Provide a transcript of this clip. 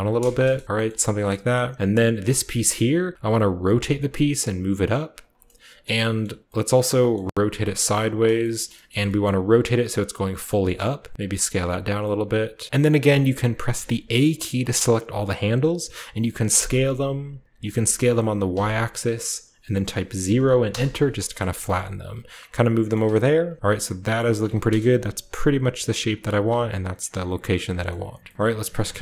a little bit. All right, something like that. And then this piece here, I want to rotate the piece and move it up. And let's also rotate it sideways, and we want to rotate it so it's going fully up. Maybe scale that down a little bit. And then again, you can press the A key to select all the handles, and you can scale them. You can scale them on the Y-axis, and then type 0 and enter just to kind of flatten them. Kind of move them over there. All right, so that is looking pretty good. That's pretty much the shape that I want, and that's the location that I want. All right, let's press